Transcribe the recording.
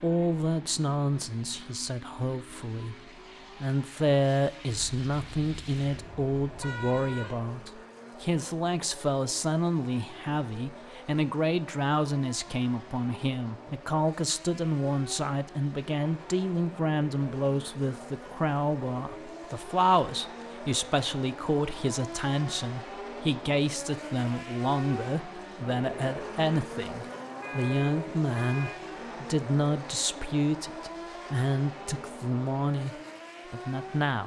"All that's nonsense," he said hopefully, "and there is nothing in it all to worry about." His legs felt suddenly heavy, and a great drowsiness came upon him. Mikalka stood on one side and began dealing random blows with the crowbar. The flowers especially caught his attention. He gazed at them longer than at anything. The young man did not dispute it and took the money, but not now.